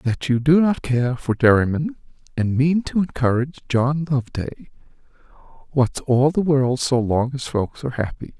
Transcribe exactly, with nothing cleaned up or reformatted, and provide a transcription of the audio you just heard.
that you do not care for dairymen and mean to encourage John Loveday. What's all the world so long as folks are happy?